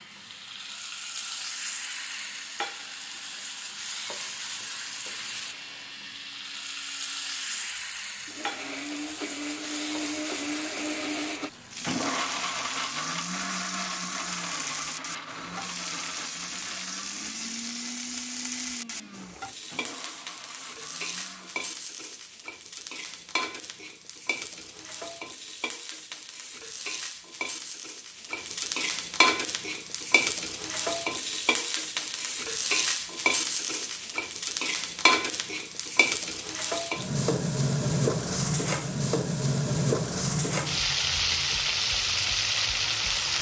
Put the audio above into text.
(no speech)